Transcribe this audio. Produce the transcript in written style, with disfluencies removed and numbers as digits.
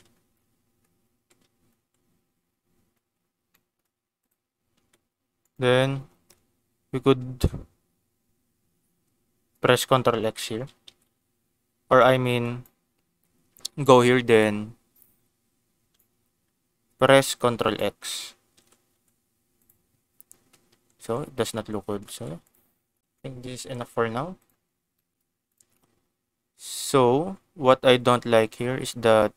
Then we could press Ctrl X here, or I mean go here, then press Ctrl X. So it does not look good. So I think this is enough for now. So what I don't like here is that